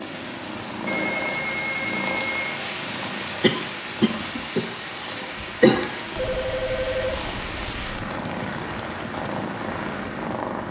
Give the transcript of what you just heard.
(no speech)